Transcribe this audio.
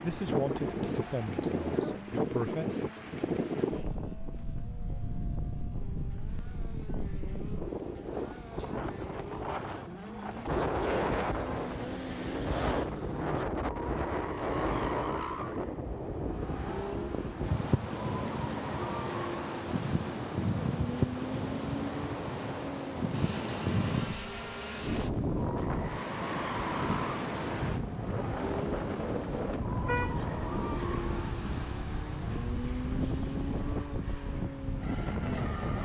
This is wanted to defend themselves. For effect,